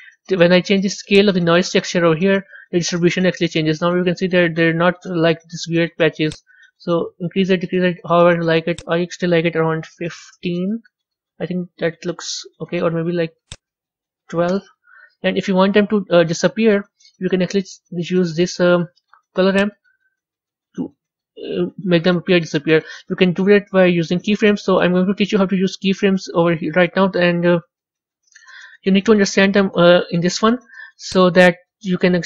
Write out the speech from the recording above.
When I change the scale of the noise texture over here, the distribution actually changes. Now you can see that they're not like this weird patches. So increase it, decrease it, however you like it. I still like it around 15. I think that looks okay, or maybe like 12. And if you want them to disappear, you can actually use this color ramp to make them disappear. You can do it by using keyframes. So I'm going to teach you how to use keyframes over here right now, and you need to understand them in this one so that you can